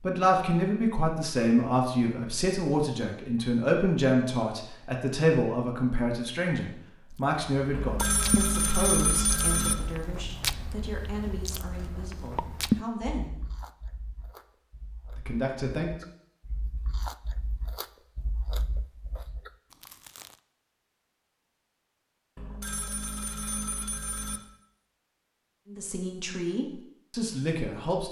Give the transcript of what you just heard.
But life can never be quite the same after you've upset a water jug into an open jam tart at the table of a comparative stranger. Mike's nerve gone. And suppose, answered the dervish, that your enemies are invisible. How then? The conductor thanked. The singing tree? This liquor helps